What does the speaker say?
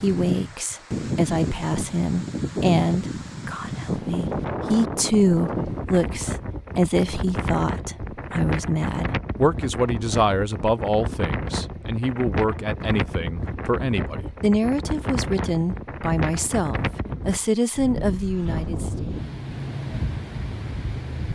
He wakes as I pass him, and, God help me, he too looks as if he thought I was mad. Work is what he desires above all things, and he will work at anything for anybody. The narrative was written by myself, a citizen of the United States.